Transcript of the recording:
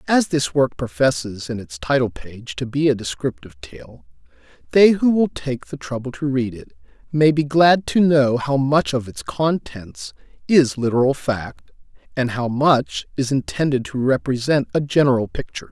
As this work professes in its title page to be a descriptive tale, they who will take the trouble to read it may be glad to know how much of its contents is literal fact, and how much is intended to represent a general picture.